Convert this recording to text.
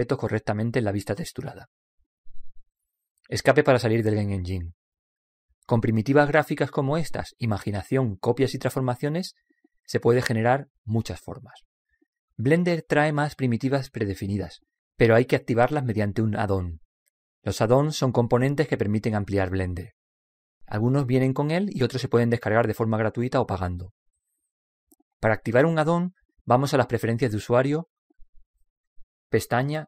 correctamente la vista texturada. Escape para salir del Game Engine. Con primitivas gráficas como estas, imaginación, copias y transformaciones, se puede generar muchas formas. Blender trae más primitivas predefinidas, pero hay que activarlas mediante un add-on. Los add-ons son componentes que permiten ampliar Blender. Algunos vienen con él y otros se pueden descargar de forma gratuita o pagando. Para activar un add-on, vamos a las preferencias de usuario, pestaña